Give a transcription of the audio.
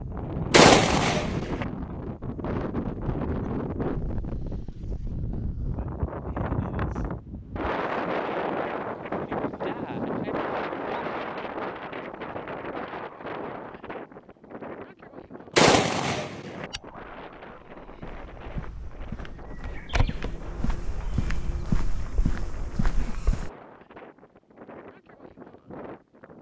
(no speech)